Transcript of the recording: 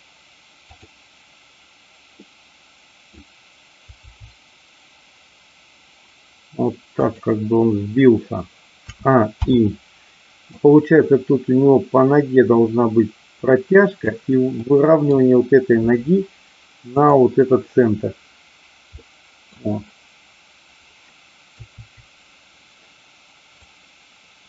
Вот так как бы он сбился. И получается тут у него по ноге должна быть протяжка и выравнивание вот этой ноги на вот этот центр. Вот.